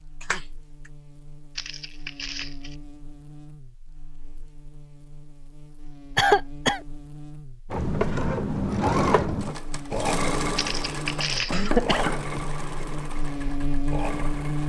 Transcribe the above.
(no speech)